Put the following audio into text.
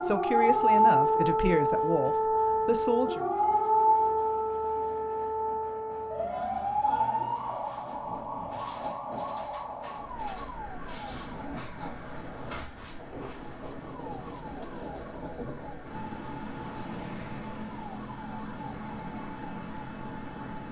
So curiously enough, it appears that Wolf, the soldier...